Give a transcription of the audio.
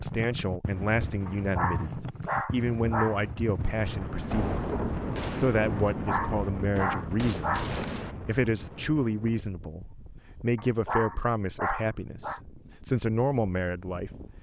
substantial and lasting unanimity, even when no ideal passion preceding, so that what is called a marriage of reason, if it is truly reasonable, may give a fair promise of happiness, since a normal married life